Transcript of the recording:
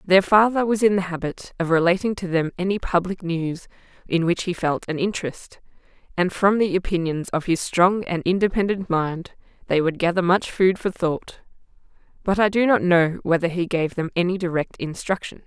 Their father was in the habit of relating to them any public news in which he felt an interest, and from the opinions of his strong and independent mind they would gather much food for thought. But I do not know whether he gave them any direct instruction.